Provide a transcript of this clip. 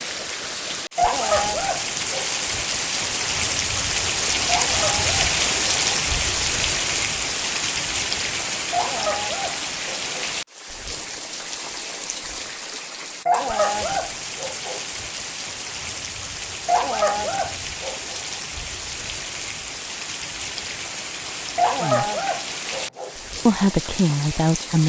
Will have a king without a